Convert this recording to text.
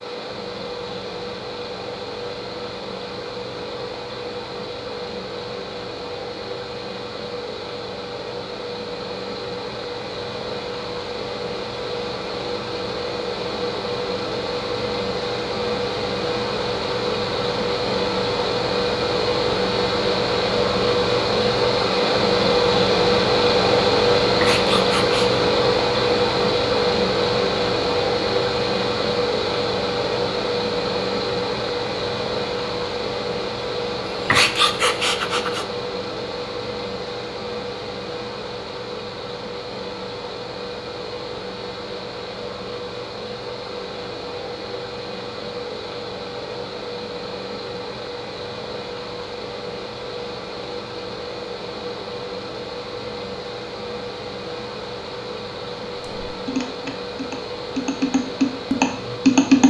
(no speech)